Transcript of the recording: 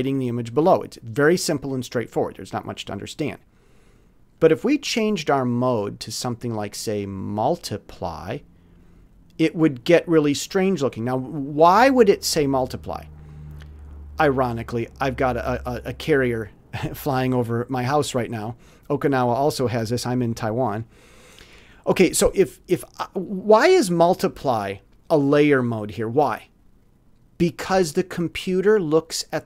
the image below. It's very simple and straightforward. There's not much to understand. But if we changed our mode to something like, say, multiply, it would get really strange looking. Now, why would it say multiply? Ironically, I've got a carrier flying over my house right now. Okinawa also has this. I'm in Taiwan. Okay, so why is multiply a layer mode here? Why? Because the computer looks at